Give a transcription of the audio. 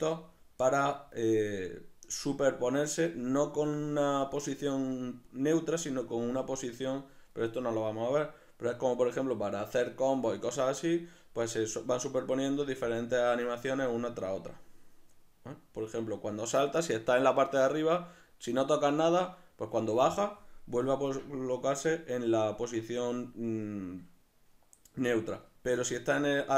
esto para superponerse, no con una posición neutra, sino con una posición, pero esto no lo vamos a ver, pero es como por ejemplo para hacer combos y cosas así, pues se van superponiendo diferentes animaciones una tras otra. Por ejemplo, cuando salta, si está en la parte de arriba, si no tocas nada, pues cuando baja vuelve a colocarse en la posición neutra, pero si está